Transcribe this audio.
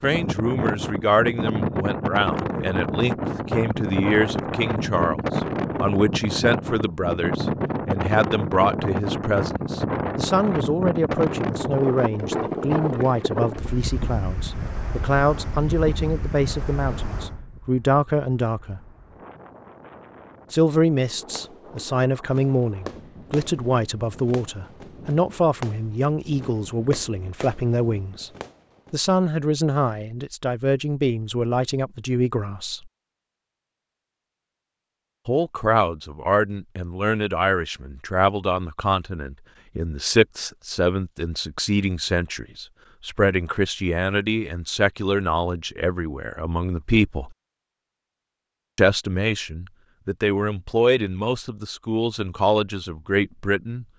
Strange rumors regarding them went round, and at length came to the ears of King Charles, on which he sent for the brothers, and had them brought to his presence. The sun was already approaching the snowy range that gleamed white above the fleecy clouds. The clouds, undulating at the base of the mountains, grew darker and darker. Silvery mists, a sign of coming morning, glittered white above the water, and not far from him young eagles were whistling and flapping their wings. The sun had risen high, and its diverging beams were lighting up the dewy grass. Whole crowds of ardent and learned Irishmen travelled on the continent in the 6th, 7th, and succeeding centuries, spreading Christianity and secular knowledge everywhere among the people. Estimation that they were employed in most of the schools and colleges of Great Britain,